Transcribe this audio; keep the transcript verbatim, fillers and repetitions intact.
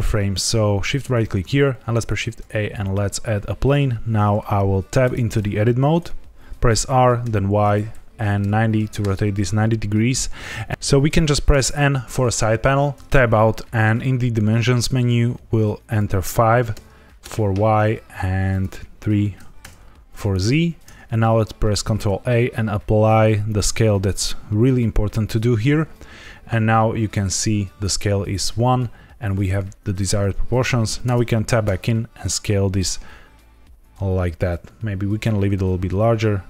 frame. So shift right click here and let's press shift A and let's add a plane. Now I will tab into the edit mode, press R, then Y and ninety to rotate this ninety degrees. So we can just press N for a side panel, tab out, and in the dimensions menu we'll enter five for Y and three for Z. And now let's press control A and apply the scale. That's really important to do here. And now you can see the scale is one and we have the desired proportions. Now we can tab back in and scale this like that. Maybe we can leave it a little bit larger.